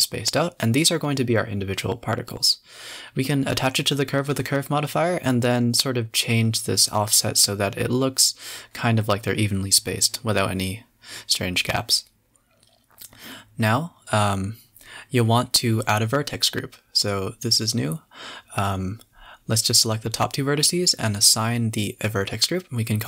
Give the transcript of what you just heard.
spaced out, and these are going to be our individual particles. We can attach it to the curve with the curve modifier and then sort of change this offset so that it looks kind of like they're evenly spaced without any strange gaps. Now, you'll want to add a vertex group. So this is new. Let's just select the top two vertices and assign a vertex group. We can